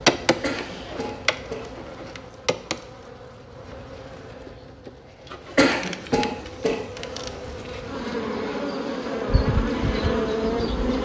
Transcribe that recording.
(no speech)